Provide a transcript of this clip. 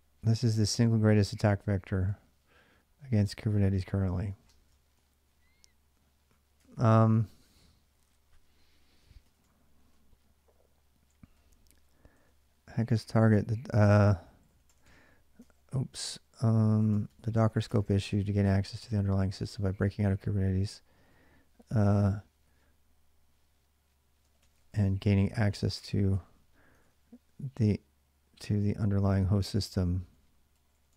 This is the single greatest attack vector against Kubernetes currently. Hackers target the the Docker scope issue to gain access to the underlying system by breaking out of Kubernetes and gaining access to the underlying host system